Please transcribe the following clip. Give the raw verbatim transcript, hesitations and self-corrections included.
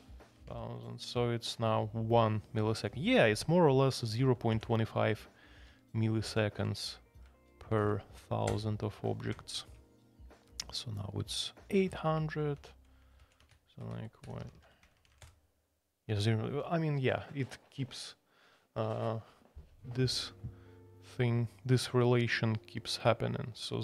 So it's now one millisecond. Yeah, it's more or less zero point two five milliseconds per thousand of objects. So now it's eight hundred. So like what? Yeah, zero. I mean, yeah, it keeps uh, this thing, this relation keeps happening. So